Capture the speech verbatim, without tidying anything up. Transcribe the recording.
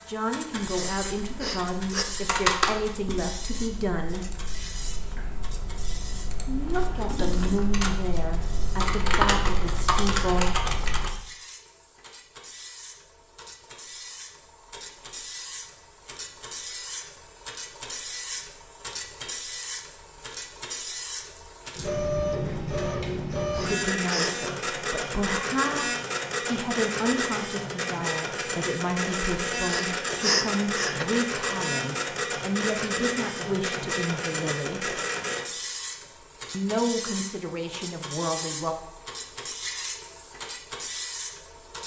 John can go out into the garden if there's anything left to be done. Look at the moon there, at the back of the steeple. Good night. Perhaps he had an unconscious desire that it might be postponed to some great time, and yet he did not wish to injure Lily. No consideration of worldly wealth